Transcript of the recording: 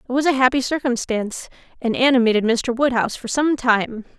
It was a happy circumstance, and animated Mr. Woodhouse for some time.